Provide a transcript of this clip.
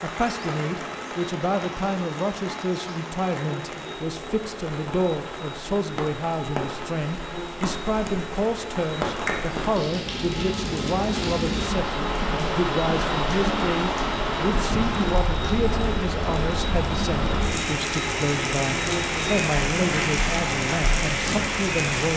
a pasquinade, which about the time of Rochester's retirement was fixed on the door of Salisbury House in the Strand, described in coarse terms the horror with which the wise Robert Cecil, good rise from his grave, would see to what a theatre his honours had descended, which took place by, my lady as a lamp and softer than